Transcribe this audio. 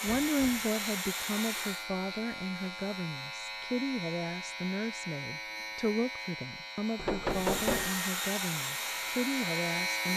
Wondering what had become of her father and her governess, Kitty had asked the nursemaid to look for them. Some of her father and her governess, Kitty had asked the